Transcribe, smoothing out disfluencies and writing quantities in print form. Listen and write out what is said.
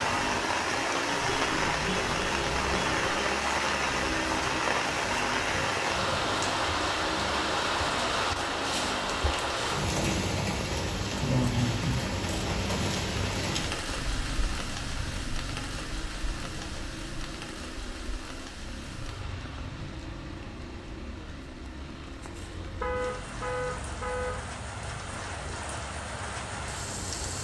(no speech)